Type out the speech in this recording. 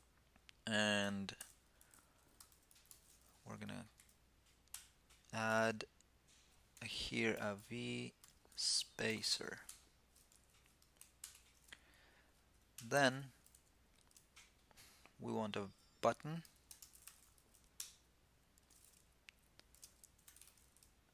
and we're gonna add here a V spacer. Then we want a button,